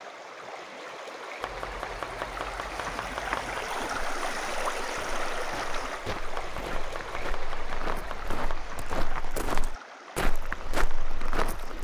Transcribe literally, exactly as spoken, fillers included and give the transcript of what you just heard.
(no speech)